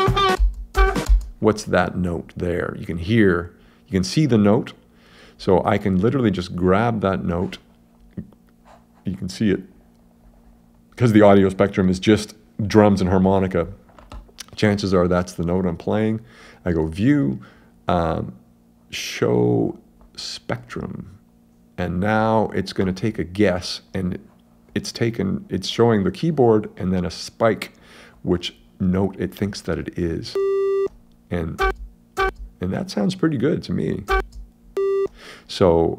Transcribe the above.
What's that note there? You can hear, you can see the note. So I can literally just grab that note. You can see it. Because the audio spectrum is just drums and harmonica, chances are that's the note I'm playing. I go view, show spectrum. And now it's going to take a guess, and it's showing the keyboard and then a spike, which note it thinks that it is. And that sounds pretty good to me. So